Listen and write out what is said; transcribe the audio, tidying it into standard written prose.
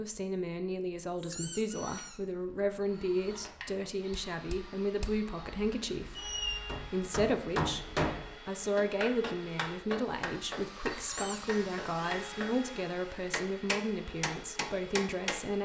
have seen a man nearly as old as Methuselah, with a reverend beard, dirty and shabby, and with a blue pocket handkerchief. Instead of which, I saw a gay-looking man of middle age, with quick sparkling black eyes, and altogether a person of modern appearance, both in dress and